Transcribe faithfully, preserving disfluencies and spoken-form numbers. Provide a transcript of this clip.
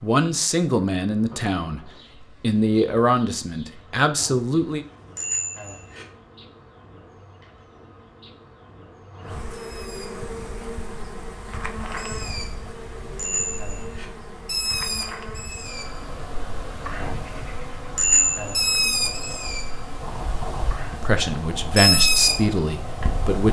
One single man in the town, in the arrondissement, absolutely... impression which vanished speedily, but which